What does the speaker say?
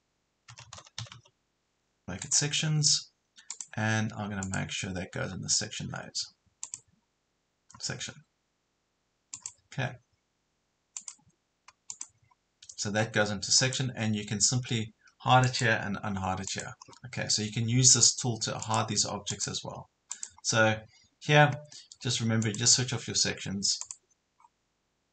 make it sections, and I'm going to make sure that goes in the section nodes section. Okay. So that goes into section, and you can simply hide it here and unhide it here. Okay, so you can use this tool to hide these objects as well. So here, just remember, just switch off your sections,